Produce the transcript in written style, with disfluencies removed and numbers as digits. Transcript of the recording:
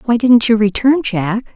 Why didn't you return, Jack?